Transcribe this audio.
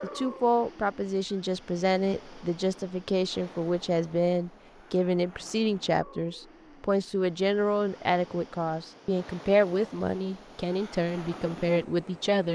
The twofold proposition just presented, the justification for which has been given in preceding chapters, points to a general and adequate cause. Being compared with money can in turn be compared with each other.